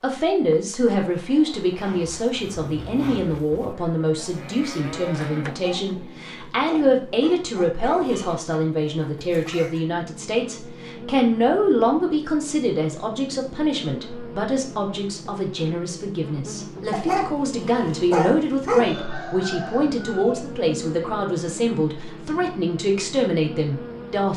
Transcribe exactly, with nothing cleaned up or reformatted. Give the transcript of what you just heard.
Offenders who have refused to become the associates of the enemy in the war upon the most seducing terms of invitation, and who have aided to repel his hostile invasion of the territory of the United States, can no longer be considered as objects of punishment, but as objects of a generous forgiveness. Lafitte caused a gun to be loaded with grape, which he pointed towards the place where the crowd was assembled, threatening to exterminate them.